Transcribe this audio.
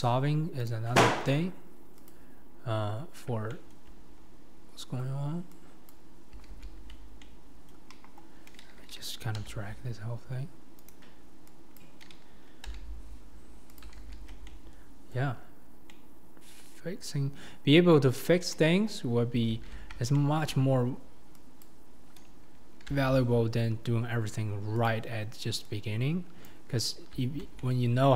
Solving is another thing for what's going on. Let me just kind of drag this whole thing. Yeah, be able to fix things is much more valuable than doing everything right at just beginning, because when you know